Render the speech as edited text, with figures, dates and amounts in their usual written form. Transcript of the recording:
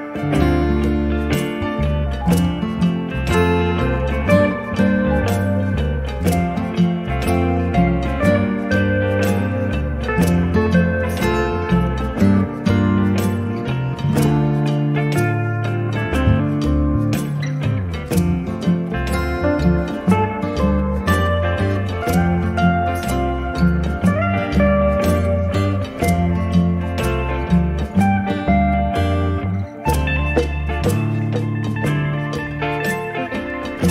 (no speech)